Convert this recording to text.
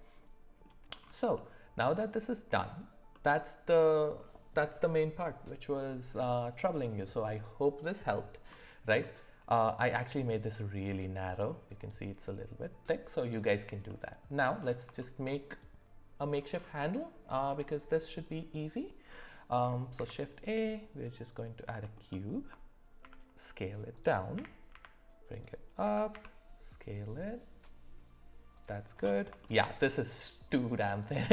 So now that this is done, that's the main part which was troubling you. So I hope this helped, right? I actually made this really narrow. You can see it's a little bit thick, so you guys can do that. Now let's just make a makeshift handle because this should be easy. So Shift A, we're just going to add a cube, scale it down, bring it up, scale it. That's good. Yeah, this is too damn thin.